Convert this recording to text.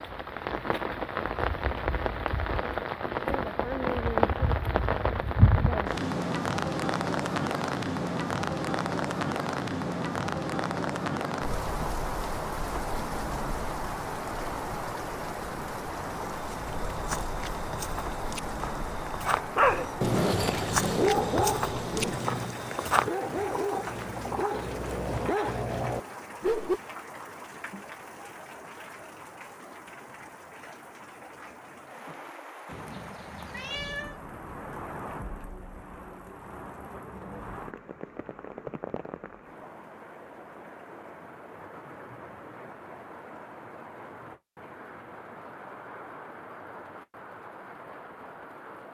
(no speech)